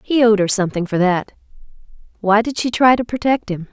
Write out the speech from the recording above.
He owed her something for that. Why did she try to protect him?